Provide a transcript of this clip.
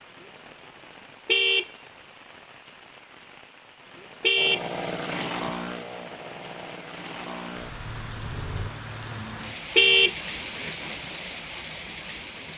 (no speech)